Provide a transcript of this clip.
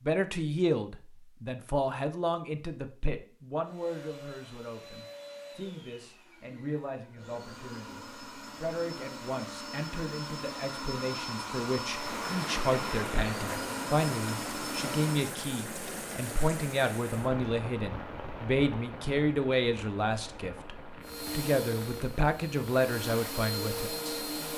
Better to yield than fall headlong into the pit. One word of hers would open. Seeing this and realizing his opportunity, Frederick at once entered into the explanations for which each heart their panting. Finally, she gave me a key, and pointing out where the money lay hidden, bade me carry it away as her last gift, together with the package of letters I would find with it.